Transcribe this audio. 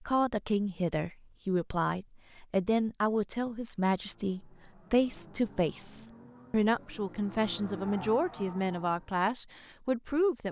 "Call the king hither," he replied, "and then I will tell his majesty face to face." Prenuptial confessions of a majority of men of our class would prove that